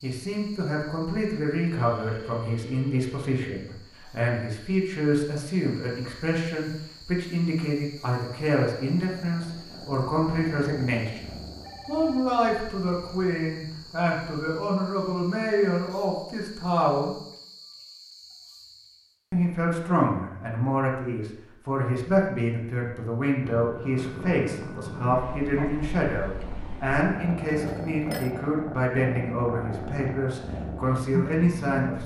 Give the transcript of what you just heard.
He seemed to have completely recovered from his indisposition, and his features assumed an expression which indicated either careless indifference or complete resignation. "Long life to the Queen and to the Honourable Mayor of this town." He felt stronger and more at ease, for his back being turned to the window, his face was half hidden in shadow, and in case of need he could, by bending over his papers, conceal any sign of